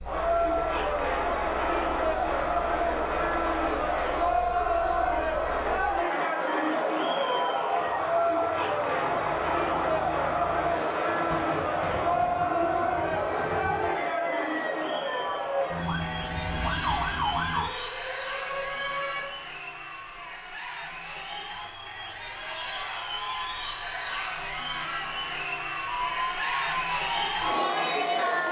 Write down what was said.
(no speech)